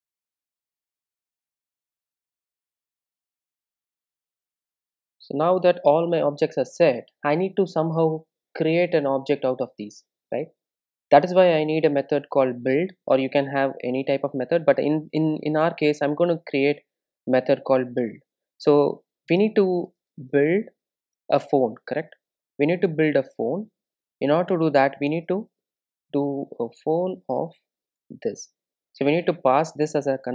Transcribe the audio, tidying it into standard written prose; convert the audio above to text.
So now that all my objects are set, I need to somehow create an object out of these, right? That is why I need a method called build, or you can have any type of method, but in our case, I'm going to create a method called build. So we need to build a phone, correct? We need to build a phone. In order to do that, we need to do a phone of this. So we need to pass this as a